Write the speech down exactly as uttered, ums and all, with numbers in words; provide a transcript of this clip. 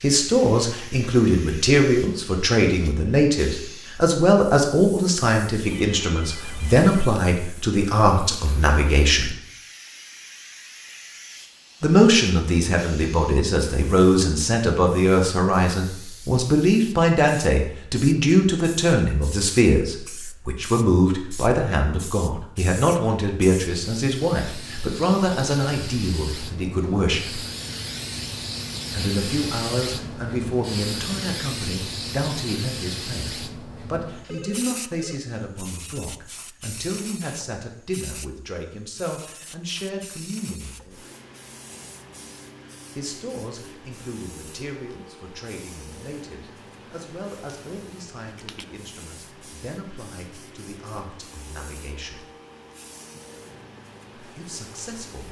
His stores included materials for trading with the natives, as well as all the scientific instruments then applied to the art of navigation. The motion of these heavenly bodies as they rose and set above the earth's horizon was believed by Dante to be due to the turning of the spheres, which were moved by the hand of God. He had not wanted Beatrice as his wife, but rather as an ideal that he could worship. And in a few hours, and before the entire company, Doughty left his place. But he did not place his head upon the block until he had sat at dinner with Drake himself and shared communion with him. His stores included materials for trading with the natives, as well as all the scientific instruments then applied to the art of navigation. If successful,